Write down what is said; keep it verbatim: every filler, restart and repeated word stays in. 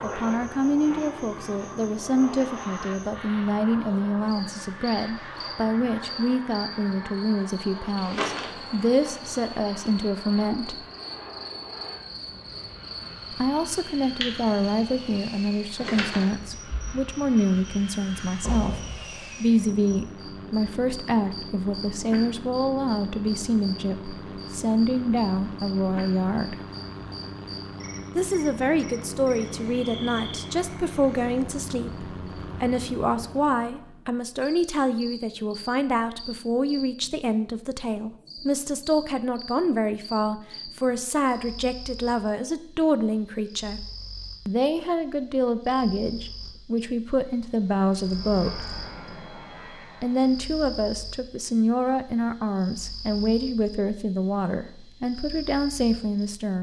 Upon our coming into the forecastle, there was some difficulty about the uniting of the allowances of bread, by which we thought we were to lose a few pounds. This set us into a ferment. I also connected with our arrival here another circumstance, which more nearly concerns myself, vis-a-vis my first act of what the sailors will allow to be seamanship, sending down a royal yard. This is a very good story to read at night, just before going to sleep. And if you ask why, I must only tell you that you will find out before you reach the end of the tale. Mister Stork had not gone very far, for a sad, rejected lover is a dawdling creature. They had a good deal of baggage, which we put into the bows of the boat. And then two of us took the Signora in our arms and waded with her through the water, and put her down safely in the stern.